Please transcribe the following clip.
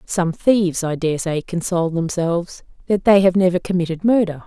Some thieves, I dare say, console themselves that they have never committed murder.